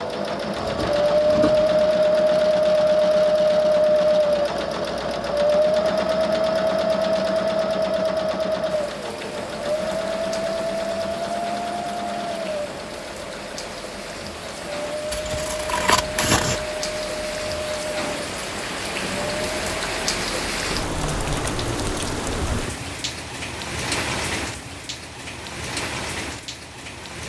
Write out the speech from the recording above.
(no speech)